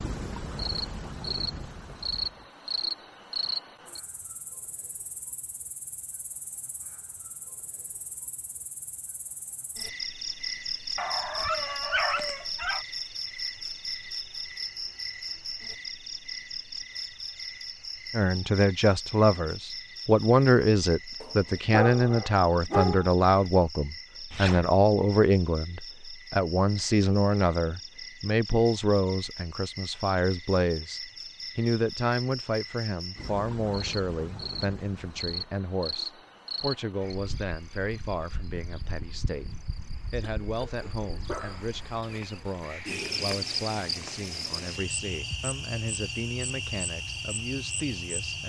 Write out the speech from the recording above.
Turn to their just lovers. What wonder is it that the cannon in the tower thundered a loud welcome, and that all over England, at one season or another, maypoles rose and Christmas fires blaze. He knew that time would fight for him far more surely than infantry and horse. Portugal was then very far from being a petty state. It had wealth at home and rich colonies abroad, while its flag is seen on every sea. And his Athenian mechanics amused Theseus